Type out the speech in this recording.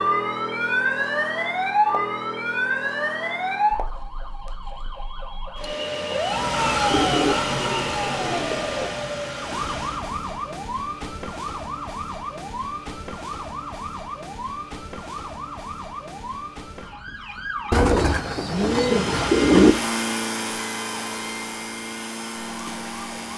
(no speech)